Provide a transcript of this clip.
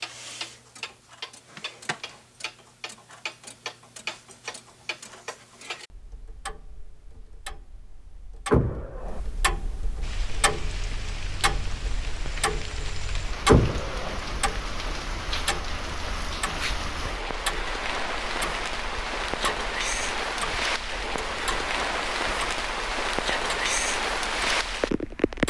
(no speech)